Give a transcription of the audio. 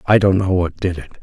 I don't know what did it.